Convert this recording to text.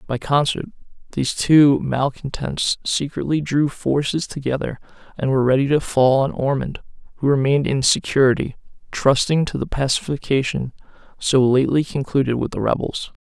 By concert, these two malcontents secretly drew forces together and were ready to fall on Ormond, who remained in security, trusting to the pacification so lately concluded with the rebels.